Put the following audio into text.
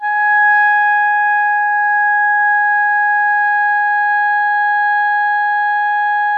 (no speech)